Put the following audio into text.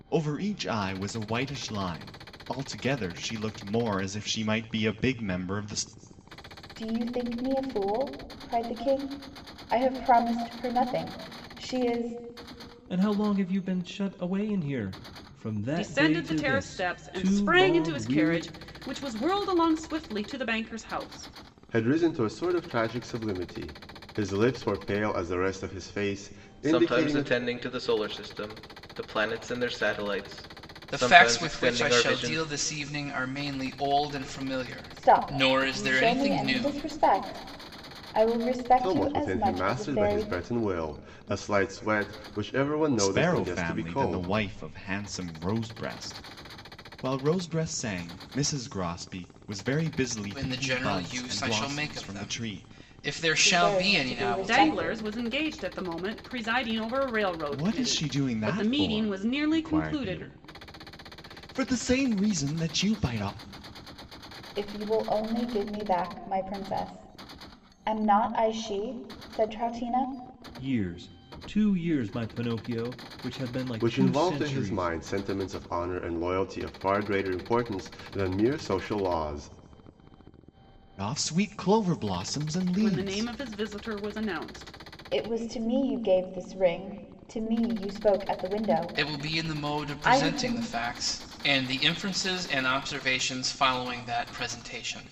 Over each eye was a whitish line. Altogether, she looked more as if she might be a big member of the... "Do you think me a fool?" cried the king. "I have promised her nothing. She is..." "And how long have you been shut away in here?" From that descended the terrace steps and sprang into his carriage, which was whirled along swiftly to the banker's house. Had risen to a sort of tragic sublimity. His lips were pale as the rest of his face, sometimes attending to the solar system, the planets and their satellites. The facts with which I shall deal this evening are mainly old and familiar. Stop. Nor is there anything new. Disrespect. I will respect you as much as mastered by his Breton will, a slight sweat, which everyone knows Sparrow family to be than the wife of handsome Rosebreast. While Rosebreast sang, Mrs. Grosbeak was very busily picking buds and blossoms from the tree. If there shall be any now. Danglars was engaged at the moment, presiding over a railroad. What is she doing that for? But the meeting was nearly concluded. Peter. For the same reason that you bite off. If you will only give me back my princess. "Am not I she?" said Troutina. "Years, 2 years, my Pinocchio, which have been like which involved in his mind sentiments of honor and loyalty of far greater importance than mere social laws. Off sweet clover blossoms and leaves." When the name of his visitor was announced. "It was to me you gave this ring. To me you spoke at the window." It will be in the mode of presenting the facts, and the inferences and observations following that presentation.